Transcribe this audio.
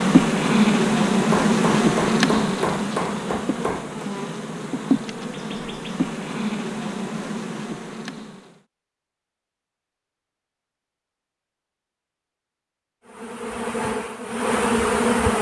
(no speech)